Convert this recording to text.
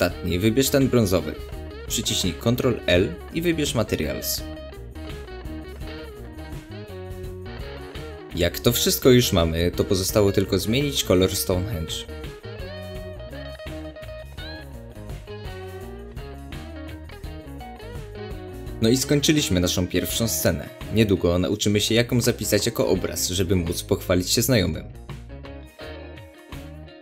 Ostatni, wybierz ten brązowy. Przyciśnij Ctrl L i wybierz Materials. Jak to wszystko już mamy, to pozostało tylko zmienić kolor Stonehenge. No i skończyliśmy naszą pierwszą scenę. Niedługo nauczymy się, jak ją zapisać jako obraz, żeby móc pochwalić się znajomym.